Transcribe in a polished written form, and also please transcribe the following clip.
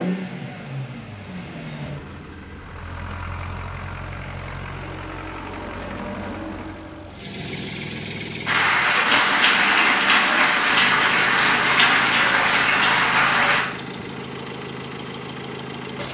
(no speech)